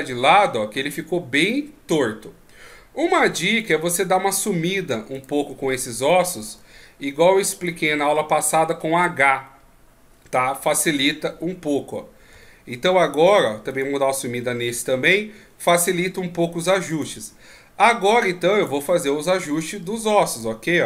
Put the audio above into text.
de lado, ó, que ele ficou bem torto. Uma dica é você dar uma sumida um pouco com esses ossos, igual eu expliquei na aula passada com H, tá? Facilita um pouco, ó. Então agora, ó, também vou dar uma sumida nesse também, facilita um pouco os ajustes. Agora então eu vou fazer os ajustes dos ossos, ok?